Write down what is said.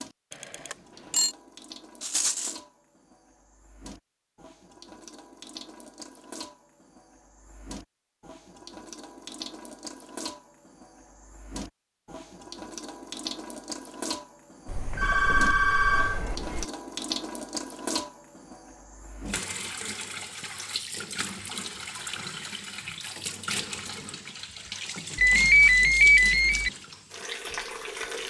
(no speech)